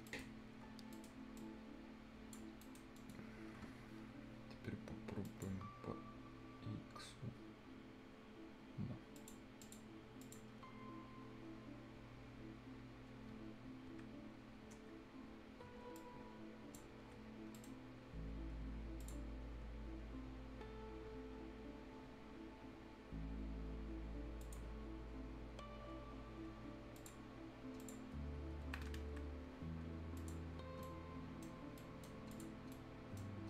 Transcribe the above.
Теперь попробуем по X. Да.